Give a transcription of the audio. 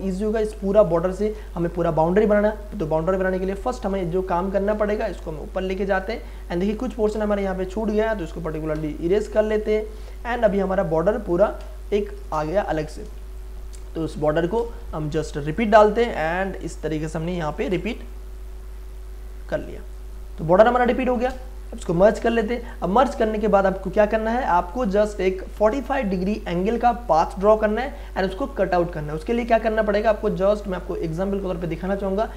Easy होगा। इस पूरा बॉर्डर से हमें पूरा बाउंड्री बनाना है, तो बाउंड्री बनाने के लिए फर्स्ट हमें जो काम करना पड़ेगा इसको हम ऊपर लेके जाते हैं। एंड देखिए कुछ पोर्शन हमारे यहाँ पे छूट गया है, तो इसको पर्टिकुलरली इरेज कर लेते हैं। एंड अभी हमारा बॉर्डर पूरा एक आ गया अलग से, तो उस बॉर्डर को हम जस्ट रिपीट डालते हैं एंड इस तरीके से हमने यहाँ पे रिपीट कर लिया, तो बॉर्डर हमारा रिपीट हो गया। अब इसको मर्ज कर लेते हैं। अब मर्ज करने के बाद आपको क्या करना है, आपको जस्ट एक 45 डिग्री एंगल का पाथ ड्रॉ करना है एंड उसको कट आउट करना है। उसके लिए क्या करना पड़ेगा आपको, जस्ट मैं आपको एग्जांपल के तौर पे दिखाना चाहूँगा।